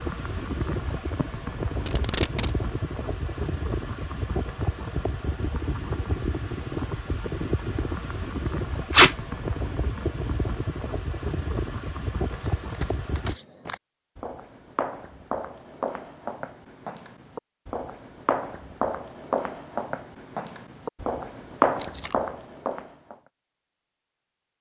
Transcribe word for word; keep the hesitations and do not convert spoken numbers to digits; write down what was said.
(no speech)